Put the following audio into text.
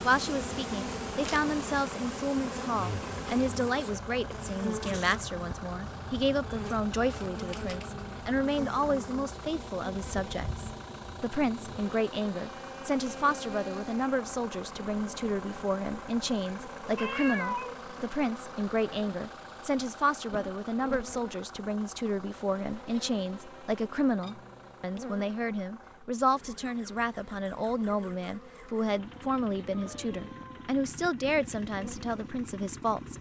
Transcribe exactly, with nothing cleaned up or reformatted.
While she was speaking, they found themselves in Suliman's hall, and his delight was great at seeing his dear master once more. He gave up the throne joyfully to the Prince, and remained always the most faithful of his subjects. The Prince, in great anger, sent his foster brother with a number of soldiers to bring his tutor before him, in chains, like a criminal. The Prince, in great anger, sent his foster brother with a number of soldiers to bring his tutor before him, in chains, like a criminal. When they heard him, resolved to turn his wrath upon an old nobleman who had formerly been his tutor, and who still dared sometimes to tell the Prince of his faults.